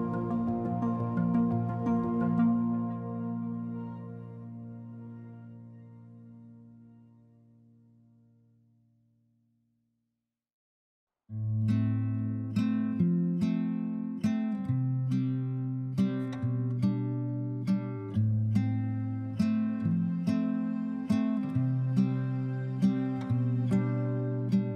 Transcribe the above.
(no speech)